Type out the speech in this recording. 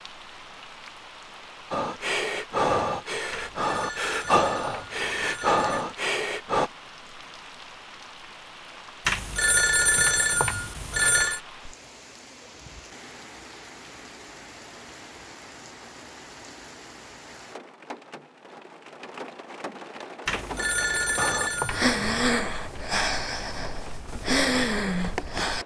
(no speech)